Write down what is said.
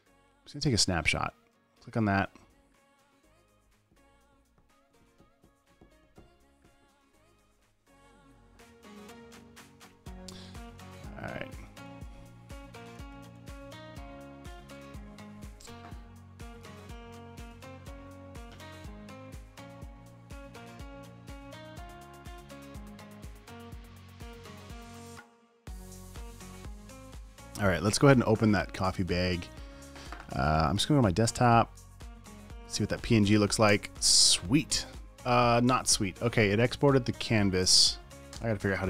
I'm just going to take a snapshot. Click on that. All right. All right, let's go ahead and open that coffee bag. I'm just going to go to my desktop, see what that PNG looks like. Sweet. Not sweet. Okay, it exported the canvas. I got to figure out how